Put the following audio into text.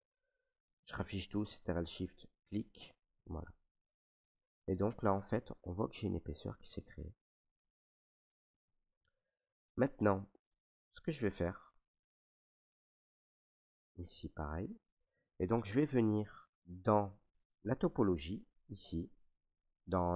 je raffiche tout, CTRL SHIFT, clic, voilà. Et donc là en fait, on voit que j'ai une épaisseur qui s'est créée. Maintenant, ce que je vais faire, ici pareil, et donc je vais venir dans la topologie, ici, dans